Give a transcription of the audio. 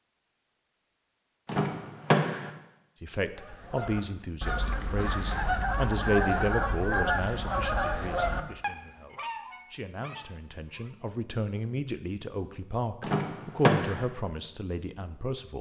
The effect of these enthusiastic praises, and as Lady Delacour was now sufficiently re-established in her health, she announced her intention of returning immediately to Oakly Park, according to her promise to Lady Anne Percival,